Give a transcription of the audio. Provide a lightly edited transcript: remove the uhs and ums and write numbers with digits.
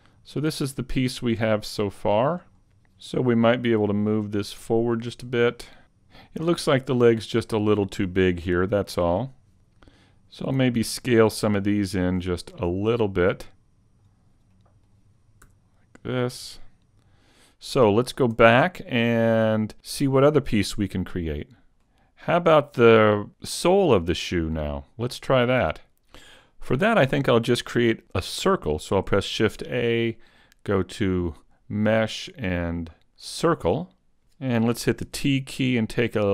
So this is the piece we have so far. So we might be able to move this forward just a bit. It looks like the leg's just a little too big here, that's all. So I'll maybe scale some of these in just a little bit. Like this. So let's go back and see what other piece we can create. How about the sole of the shoe now? Let's try that. For that, I think I'll just create a circle. So I'll press Shift A, go to Mesh and Circle. And let's hit the T key and take a